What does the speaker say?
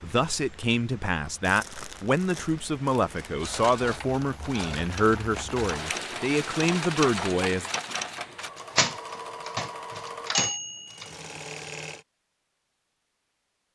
Thus it came to pass that, when the troops of Malefico saw their former queen and heard her story, they acclaimed the bird boy as